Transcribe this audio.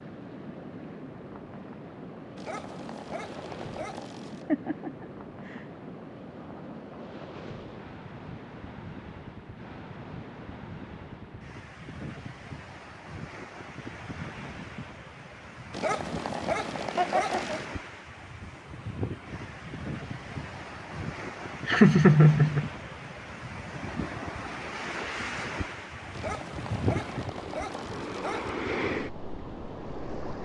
(no speech)